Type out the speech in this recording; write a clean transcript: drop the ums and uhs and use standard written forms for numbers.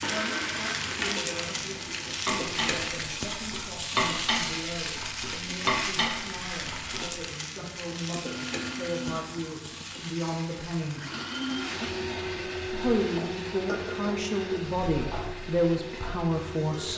Just roll him up and say goodbye to beyond the pain. Holy, for that partial body, there was power force.